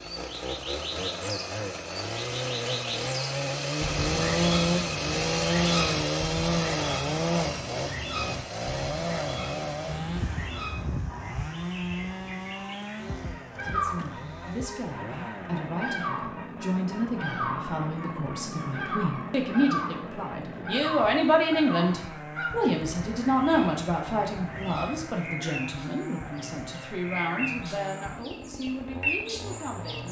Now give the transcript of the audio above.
This gallery, at a right angle, joined another gallery following the course of the right wing. Dick immediately replied, "You or anybody in England." William said he did not know much about fighting with gloves, but if the gentleman would consent to 3 rounds with bare knuckles, he would be pleased to accommodate him.